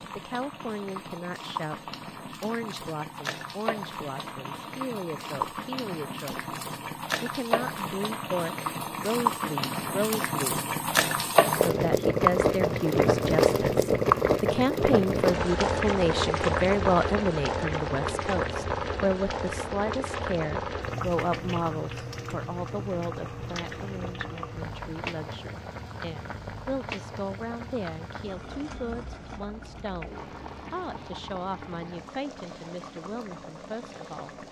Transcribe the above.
The Californian cannot shout, "Orange blossoms, heliotrope, heliotrope." He cannot bring forth rose leaves, so that it does their beauties justice. The campaign for a beautiful nation could very well emanate from the West Coast, where with the slightest care grow up models for all the world of plant arrangement and tree luxury. And we'll just go around there and kill 2 birds with 1 stone. I ought to show off my new patent to Mr. Wilmington first of all.